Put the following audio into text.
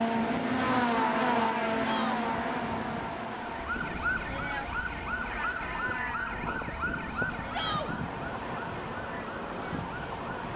(no speech)